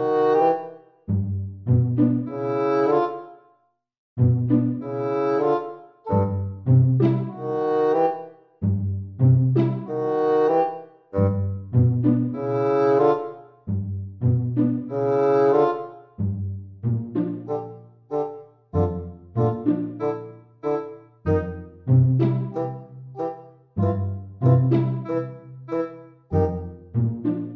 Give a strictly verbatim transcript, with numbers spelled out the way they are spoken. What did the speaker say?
(no speech)